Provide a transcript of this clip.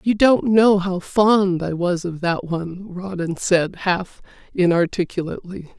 "You don't know how fond I was of that one," Rawdon said, half inarticulately.